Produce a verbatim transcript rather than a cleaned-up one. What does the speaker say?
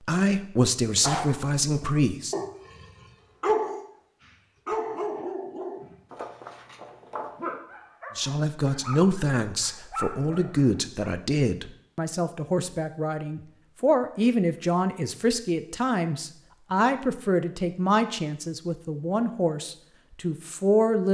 I was their sacrificing priest. Shall have got no thanks for all the good that I did. Myself to horseback riding, for even if John is frisky at times, I prefer to take my chances with the one horse to four little